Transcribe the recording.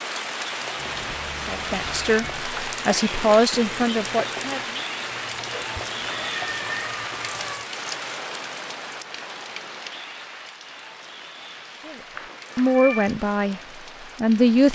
thought Baxter, as he paused in front of what had more went by, and the youth